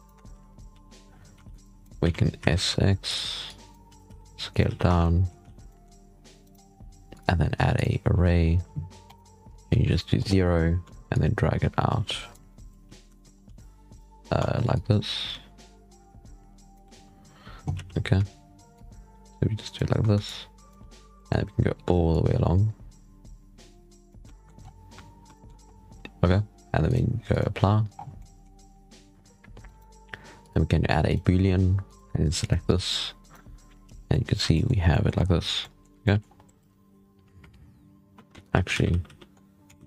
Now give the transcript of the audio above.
We can SX, scale down, and then add a array. And you just do 0 and then drag it out like this. Okay, so we just do it like this, and we can go all the way along. Okay, and then we can go apply, and we can add a boolean and select this, and you can see we have it like this. Okay, actually